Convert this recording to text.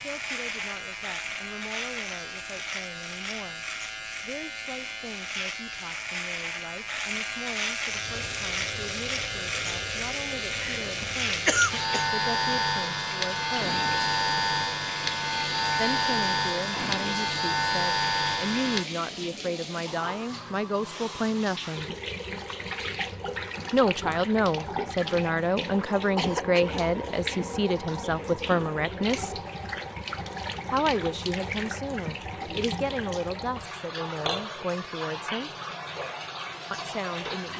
Still Peter did not look up, and Romola went out without saying any more. Very slight things make epochs in married life, and this morning, for the first time, she admitted to herself not only that Peter had changed, but that he had changed towards her. Then turning to her and patting her cheek, said, "And you need not be afraid of my dying. My ghost will claim nothing." "No, child, no," said Bernardo, uncovering his grey head as he seated himself with firm erectness. "How I wish you had come sooner. It is getting a little dusk," said Romola, going towards him. Not sound in the